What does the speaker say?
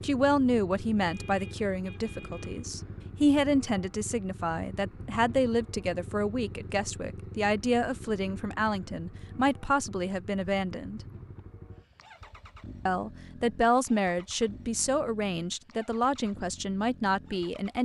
She well knew what he meant by the curing of difficulties. He had intended to signify that had they lived together for a week at Guestwick, the idea of flitting from Allington might possibly have been abandoned. That Belle's marriage should be so arranged that the lodging question might not be in any